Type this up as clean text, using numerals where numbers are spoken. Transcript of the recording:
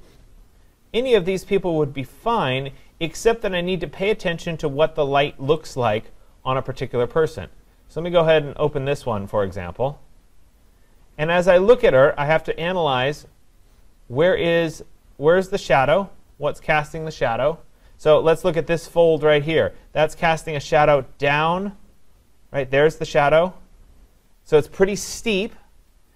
Any of these people would be fine, except that I need to pay attention to what the light looks like on a particular person. So let me go ahead and open this one, for example. And as I look at her, I have to analyze where's the shadow, what's casting the shadow. So let's look at this fold right here. That's casting a shadow down. Right, there's the shadow. So it's pretty steep.